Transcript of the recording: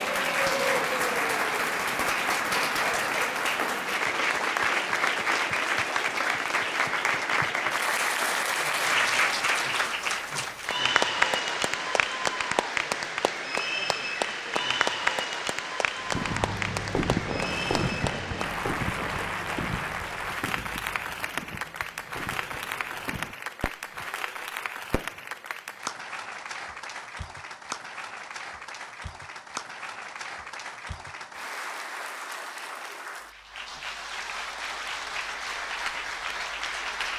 (no speech)